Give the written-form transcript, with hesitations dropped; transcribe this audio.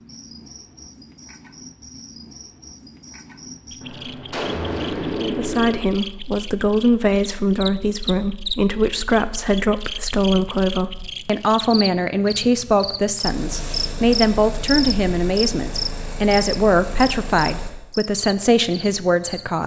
Beside him was the golden vase from Dorothy's room, into which Scraps had dropped the stolen clover. An awful manner in which he spoke this sentence made them both turn to him in amazement, and as it were, petrified with the sensation his words had caused.